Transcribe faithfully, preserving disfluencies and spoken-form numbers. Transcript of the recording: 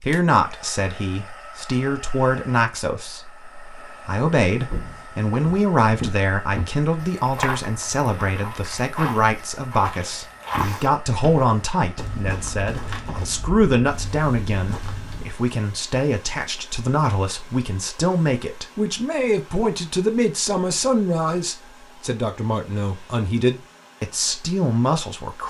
"Fear not," said he, "steer toward Naxos." I obeyed, and when we arrived there, I kindled the altars and celebrated the sacred rites of Bacchus. "We've got to hold on tight," Ned said, "and screw the nuts down again. If we can stay attached to the Nautilus, we can still make it." "Which may have pointed to the midsummer sunrise," said Doctor Martineau, unheeded. Its steel muscles were